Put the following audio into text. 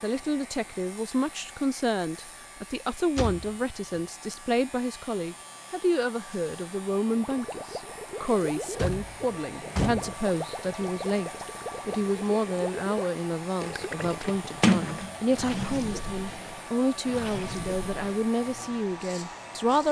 The little detective was much concerned at the utter want of reticence displayed by his colleague. "Had you ever heard of the Roman bankers? Quarries and waddling?" He had supposed that he was late, but he was more than an hour in advance of the appointed time. And yet I promised him only 2 hours ago that I would never see you again. It's rather